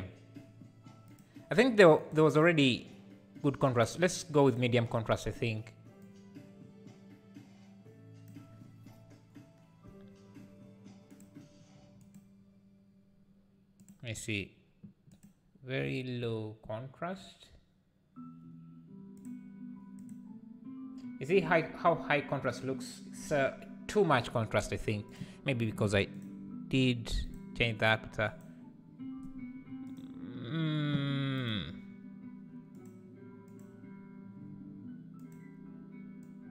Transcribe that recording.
I think there was already good contrast. Let's go with medium contrast, I think. Let me see. Very low contrast. You see how high contrast looks? It's too much contrast, I think. Maybe because I did change that. But,